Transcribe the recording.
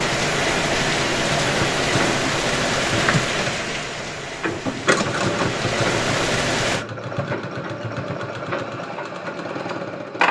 (no speech)